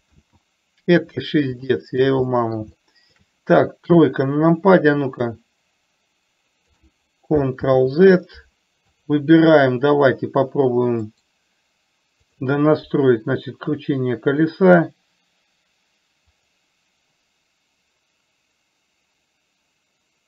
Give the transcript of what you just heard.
Это шиздец, я его маму. Так, тройка на нампаде, ну-ка. Ctrl-Z. Выбираем, давайте попробуем донастроить, значит, кручение колеса.